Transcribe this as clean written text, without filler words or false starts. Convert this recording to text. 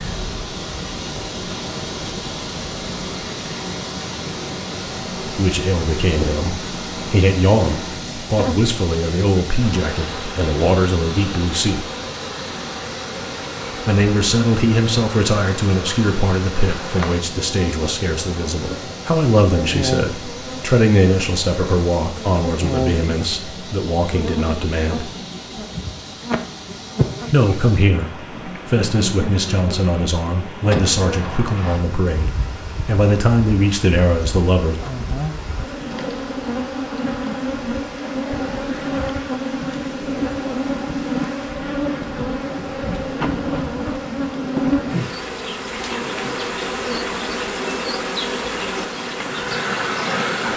Which L became him. He had yawned, thought wistfully of the old pea jacket and the waters of the deep blue sea. When they were settled, he himself retired to an obscure part of the pit from which the stage was scarcely visible. "How I love them," she said, treading the initial step of her walk onwards with a vehemence that walking did not demand. "No, come here." Festus, with Miss Johnson on his arm, led the sergeant quickly along the parade, and by the time they reached the Narrows, the lovers